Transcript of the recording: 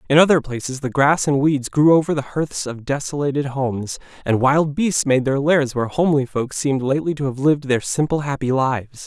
In other places, the grass and weeds grew over the hearths of desolated homes, and wild beasts made their lairs where homely folk seemed lately to have lived their simple, happy lives.